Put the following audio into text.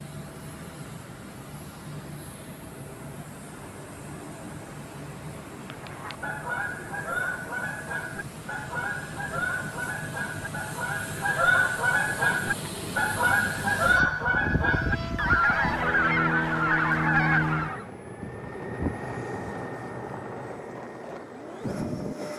(no speech)